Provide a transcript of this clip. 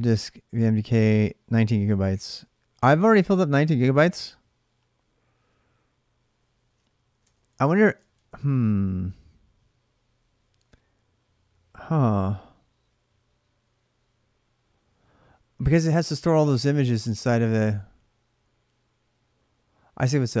Disk VMDK 19 gigabytes. I've already filled up 19 gigabytes. I wonder. Because it has to store all those images inside of a. I see what's up.